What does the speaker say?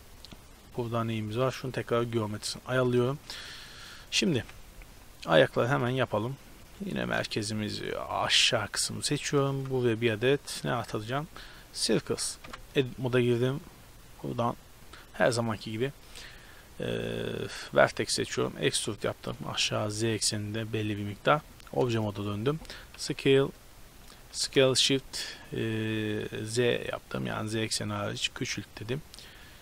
Burada neyimiz var? Şunu tekrar geometrisini ayarlıyorum. Şimdi ayakları hemen yapalım. Yine merkezimizi aşağı kısmı seçiyorum. Buraya bir adet ne atacağım? Circles. Edit moda girdim. Buradan her zamanki gibi vertex seçiyorum. Extrude yaptım. Aşağı z ekseninde belli bir miktar. Obje moda döndüm. Scale shift z yaptım. Yani z ekseni hariç küçült dedim.